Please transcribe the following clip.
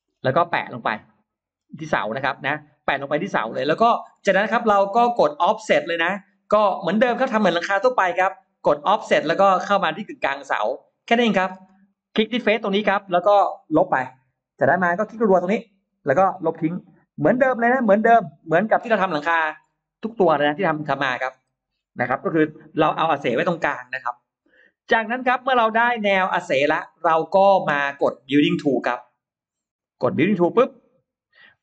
แล้วก็แปะลงไปที่เสานะครับนะแปะลงไปที่เสาเลยแล้วก็จากนั้นครับเราก็กด offset เลยนะก็เหมือนเดิมครับทำเหมือนหลังคาทั่วไปครับกด offset แล้วก็เข้ามาที่กึ่งกลางเสาแค่นั้นเองครับคลิกที่เฟซตรงนี้ครับแล้วก็ลบไปจากนั้นมาก็คลิกรัวตรงนี้แล้วก็ลบทิ้งเหมือนเดิมเลยนะเหมือนเดิมเหมือนกับที่เราทำหลังคาทุกตัวเลยนะที่ทำมาครับนะครับก็คือเราเอาอาเสไว้ตรงกลางนะครับจากนั้นครับเมื่อเราได้แนวอาเสละเราก็มากด building tool ครับกด building tool ปุ๊บ